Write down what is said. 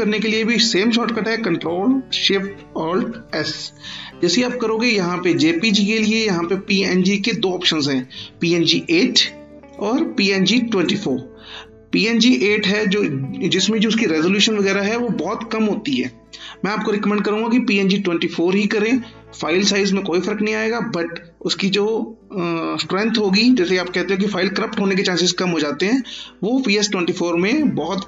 करने के लिए भी सेम शॉर्टकट है, कंट्रोल शिफ्ट ऑल्ट एस। जैसे आप करोगे यहाँ पे जेपीजी के लिए यहाँ पे पीएनजी के 2 ऑप्शंस हैं, पीएनजी 8 और पीएनजी 24। पीएनजी 8 है जिसमें जो उसकी रेजोल्यूशन वगैरह है वो बहुत कम होती है। मैं आपको रिकमेंड करूंगा कि पीएनजी 24 ही करें, फाइल साइज में कोई फर्क नहीं आएगा, बट उसकी जो स्ट्रेंथ होगी, जैसे आप कहते हो कि फाइल करप्ट होने के चांसेस कम हो जाते हैं, वो PS24 में बहुत